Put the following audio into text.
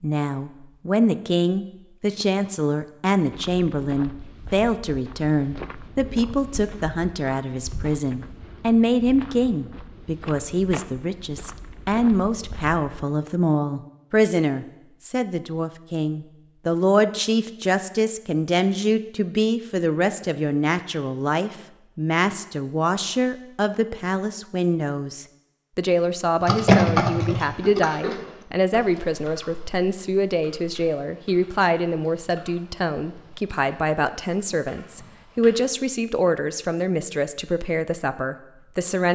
Now, when the king, the chancellor, and the chamberlain failed to return, the people took the hunter out of his prison and made him king, because he was the richest and most powerful of them all. "Prisoner," said the Dwarf King, "the Lord Chief Justice condemns you to be for the rest of your natural life Master Washer of the palace windows." The jailer saw by his tone he would be happy to die, and as every prisoner was worth 10 sous a day to his jailer, he replied in a more subdued tone, occupied by about 10 servants, who had just received orders from their mistress to prepare the supper. The serenity